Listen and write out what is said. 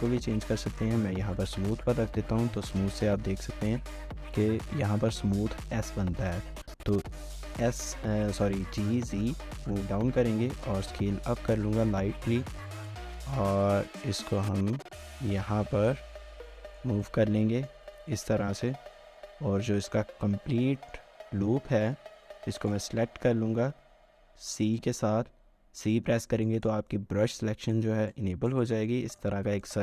इसको भी चेंज कर सकते हैं। मैं यहाँ पर स्मूथ पर रख देता हूँ, तो स्मूथ से आप देख सकते हैं कि यहाँ पर स्मूथ S बनता है। तो GZ मूव डाउन करेंगे और स्केल अप कर लूँगा लाइटली, और इसको हम यहाँ पर मूव कर लेंगे इस तरह से। और जो इसका कंप्लीट लूप है इसको मैं सिलेक्ट कर लूँगा C के साथ। C प्रेस करेंगे तो आपकी ब्रश सिलेक्शन जो है इनेबल हो जाएगी। इस तरह का एक